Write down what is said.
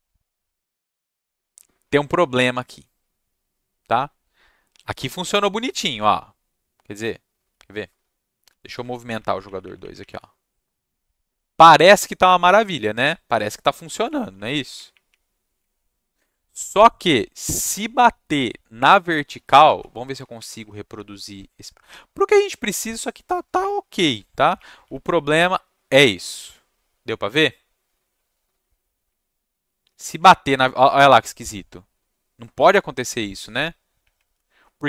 tem um problema aqui, tá? Aqui funcionou bonitinho, ó. Quer dizer, quer ver? Deixa eu movimentar o jogador 2 aqui, ó. Parece que tá uma maravilha, né? Parece que tá funcionando, não é isso? Só que, se bater na vertical, vamos ver se eu consigo reproduzir esse. Pro que a gente precisa, isso aqui tá ok, tá? O problema é isso. Deu pra ver? Se bater na... Olha lá que esquisito. Não pode acontecer isso, né?